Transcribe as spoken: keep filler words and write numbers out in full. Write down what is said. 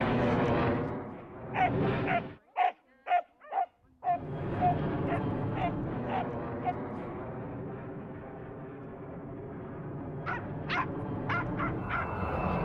(no speech)